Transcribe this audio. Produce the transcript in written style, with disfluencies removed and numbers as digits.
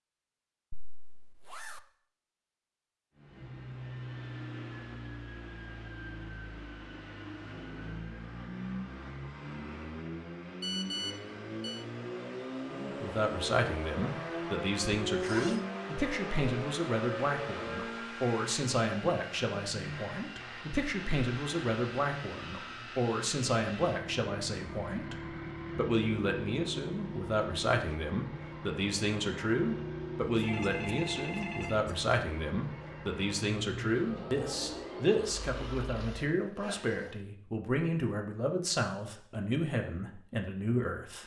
Without reciting them, that these things are true? The picture painted was a rather black one, or since I am black, shall I say white? The picture painted was a rather black one, or since I am black, shall I say white? But will you let me assume, without reciting them, that these things are true? But will you let me assume, without reciting them, that these things are true? This, coupled with our material prosperity, will bring into our beloved South a new heaven and a new earth.